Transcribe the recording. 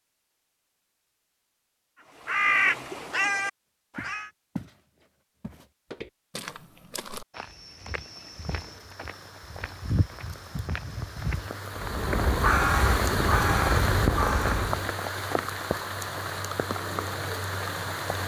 (no speech)